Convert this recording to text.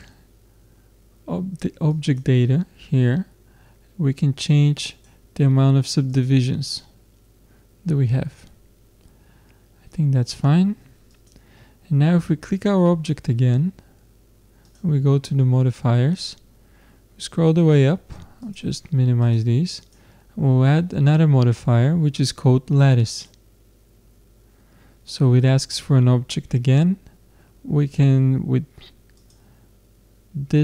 the object data here, we can change the amount of subdivisions that we have. I think that's fine. And now if we click our object again, we go to the modifiers, we scroll the way up, I'll just minimize these, we'll add another modifier which is called lattice. So it asks for an object again. We can, with this